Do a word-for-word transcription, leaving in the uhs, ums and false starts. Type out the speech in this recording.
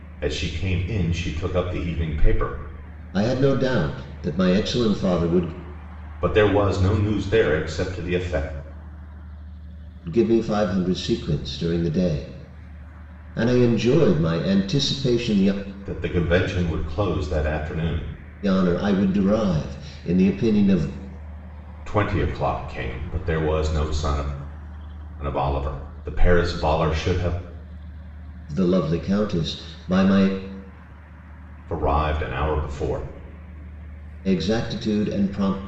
As she came in, she took up the evening paper. I had no doubt that my excellent father would... But there was no news there except to the effect. Give me five hundred sequins during the day. And I enjoyed my anticipation the... that the convention would close that afternoon. The honor I would derive in the opinion of... Twenty o'clock came, but there was no sign of... and of Oliver. The Paris baller should have... The lovely Countess, by my... arrived an hour before. Exactitude and prompt...